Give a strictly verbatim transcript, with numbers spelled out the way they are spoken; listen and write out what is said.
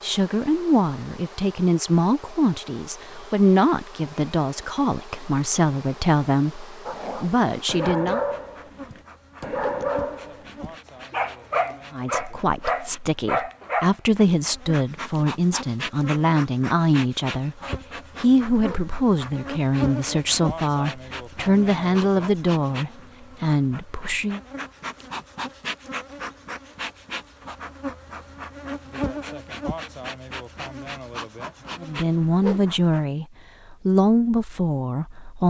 Sugar and water, if taken in small quantities, would not give the dolls colic, Marcella would tell them. But she did not. It's quite sticky. After they had stood for an instant on the landing eyeing each other, he who had proposed their carrying the search so far turned the handle of the door and, pushing had been one of a jury long before